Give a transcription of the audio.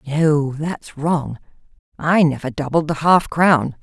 No, that's wrong. I never doubled the half-crown.